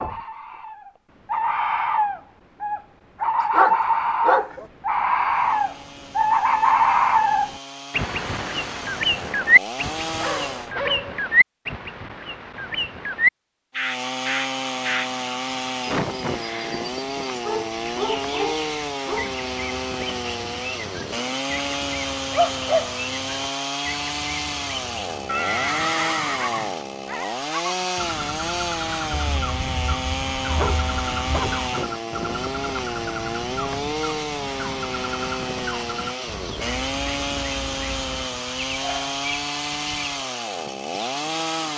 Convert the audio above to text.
(no speech)